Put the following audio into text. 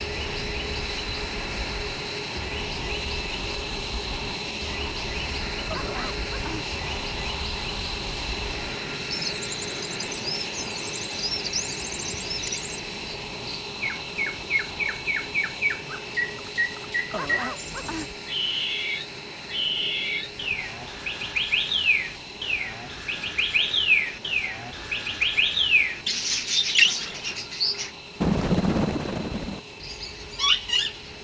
(no speech)